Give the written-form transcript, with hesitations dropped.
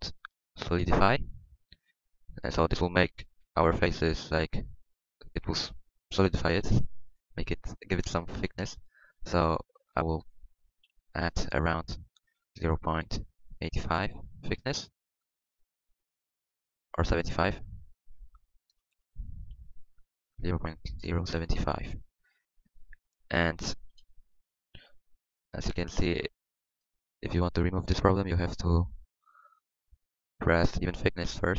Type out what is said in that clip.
solidify. And so this will make our faces like it will solidify it, give it some thickness. So I will add around 0.85 thickness or 75. 0.075, and as you can see, if you want to remove this problem, you have to press even thickness first.